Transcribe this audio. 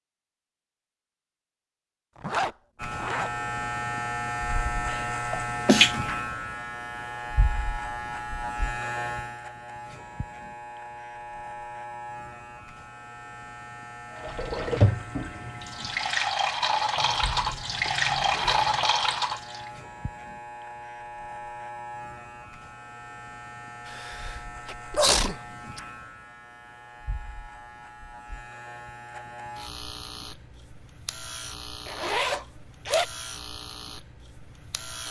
(no speech)